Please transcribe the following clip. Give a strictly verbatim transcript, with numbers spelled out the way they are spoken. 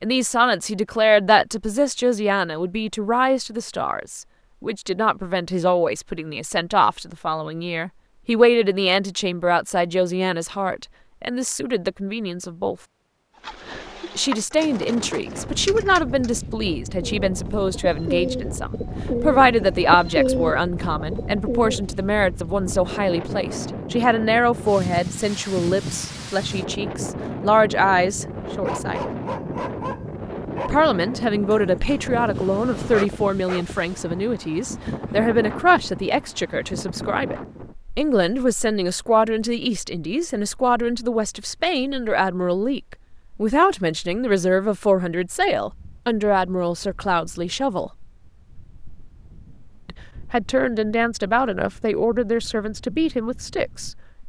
In these sonnets he declared that to possess Josiana would be to rise to the stars, which did not prevent his always putting the ascent off to the following year. He waited in the antechamber outside Josiana's heart, and this suited the convenience of both. She disdained intrigues, but she would not have been displeased had she been supposed to have engaged in some, provided that the objects were uncommon, and proportioned to the merits of one so highly placed. She had a narrow forehead, sensual lips, fleshy cheeks, large eyes, short sight. Parliament, having voted a patriotic loan of thirty-four million francs of annuities, there had been a crush at the Exchequer to subscribe it. England was sending a squadron to the East Indies and a squadron to the west of Spain under Admiral Leake, without mentioning the reserve of four hundred sail, under Admiral Sir Cloudesley Shovel. Had turned and danced about enough, they ordered their servants to beat him with sticks,